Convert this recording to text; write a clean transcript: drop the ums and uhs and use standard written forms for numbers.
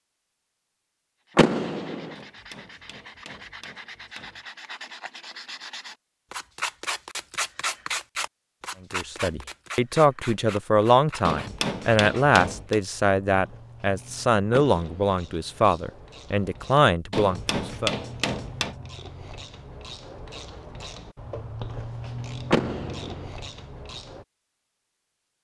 Their study. They talked to each other for a long time, and at last they decided that, as the son no longer belonged to his father, and declined to belong to his foe,